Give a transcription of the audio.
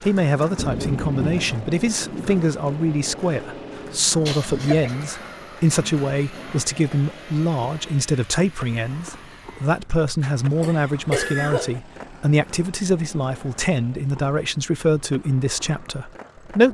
He may have other types in combination, but if his fingers are really square, sawed off at the ends in such a way as to give them large instead of tapering ends, that person has more than average muscularity, and the activities of his life will tend in the directions referred to in this chapter.